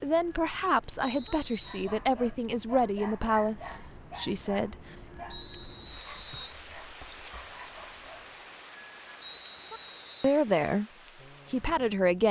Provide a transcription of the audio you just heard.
"Then perhaps I had better see that everything is ready in the palace," she said. There. He patted her again